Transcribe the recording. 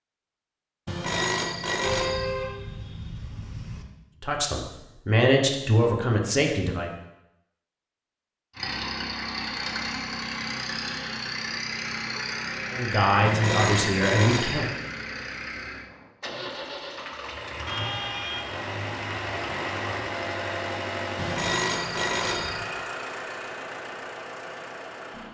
Touch them. Managed to overcome its safety device. Guides and others here, and you can.